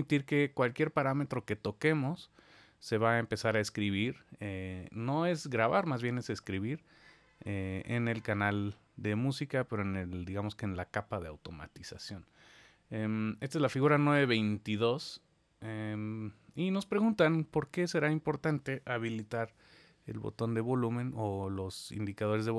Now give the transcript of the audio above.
permitir que cualquier parámetro que toquemos se va a empezar a escribir. No es grabar, más bien es escribir en el canal de música, pero digamos que en la capa de automatización. Esta es la figura 922 y nos preguntan por qué será importante habilitar el botón de volumen o los indicadores de volumen